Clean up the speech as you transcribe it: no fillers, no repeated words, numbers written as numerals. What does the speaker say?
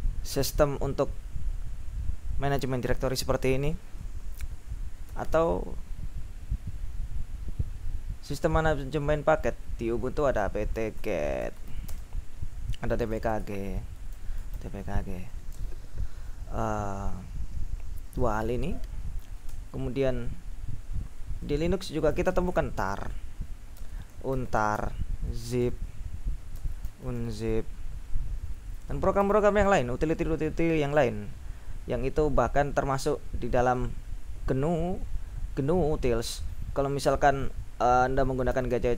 sistem untuk manajemen directory seperti ini, atau sistem manajemen paket di Ubuntu ada apt-get, ada tpkg. Dua hal ini. Kemudian di Linux juga kita temukan tar, untar, zip, unzip, dan program-program yang lain, utility yang lain, yang itu bahkan termasuk di dalam GNU utils. Kalau misalkan Anda menggunakan gadget